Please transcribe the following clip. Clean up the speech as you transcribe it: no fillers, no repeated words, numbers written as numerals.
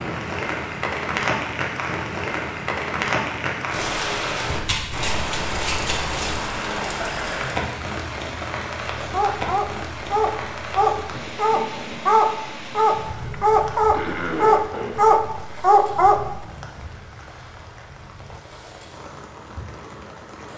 (no speech)